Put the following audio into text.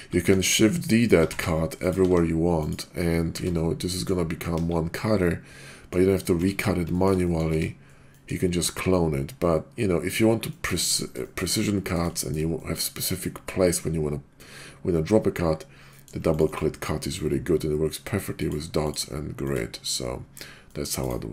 You can Shift D that cut everywhere you want, and you know, this is gonna become one cutter, but you don't have to recut it manually. You can just clone it. But you know, if you want to precision cuts and you have specific place when you want to drop a cut, the double click cut is really good, and it works perfectly with dots and grid. So that's how I do